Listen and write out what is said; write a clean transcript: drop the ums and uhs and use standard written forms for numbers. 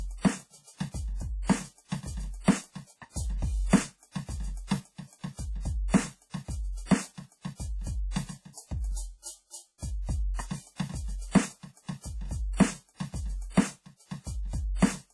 (no speech)